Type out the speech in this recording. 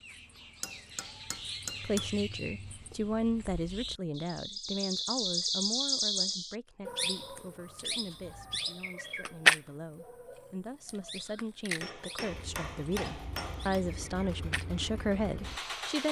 Place nature to one that is richly endowed demands always a more or less breakneck leap over a certain abyss which yawns threateningly below, and thus must the sudden change of the clerk strike the reader. Eyes of astonishment, and shook her head. She then